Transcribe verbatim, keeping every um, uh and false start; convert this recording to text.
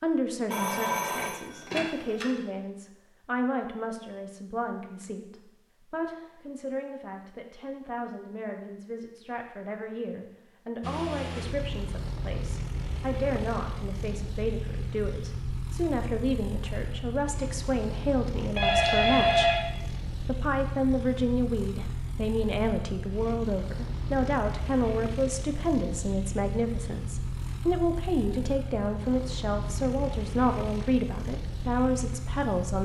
Under certain circumstances, if occasion demands, I might muster a sublime conceit. But, considering the fact that ten thousand Americans visit Stratford every year, and all write descriptions of the place, I dare not, in the face of Baedeker, do it. Soon after leaving the church, a rustic swain hailed me and asked for a match. The pipe and the Virginia weed, they mean amity the world over. No doubt Kenilworth was stupendous in its magnificence, and it will pay you to take down from its shelf Sir Walter's novel and read about it. Flowers its petals on